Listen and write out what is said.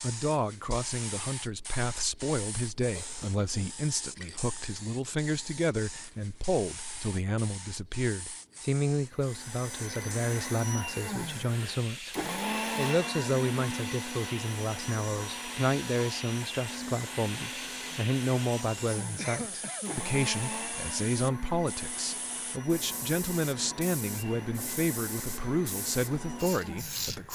A dog crossing the hunter's path spoiled his day, unless he instantly hooked his little fingers together and pulled till the animal disappeared. Seemingly close about us are the various landmasses which adjoin the summit. It looks as though we might have difficulties in the last narrows. Tonight there is some stratus cloud forming. I hint no more bad weather in sight. Vacation, essays on politics, of which gentlemen of standing who had been favoured with a perusal said with authority that the